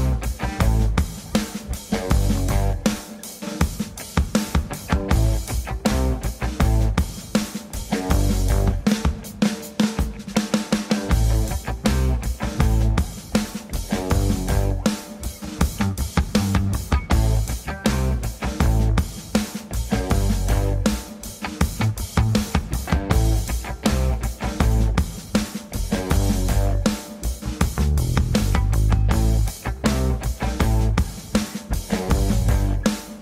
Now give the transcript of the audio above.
(no speech)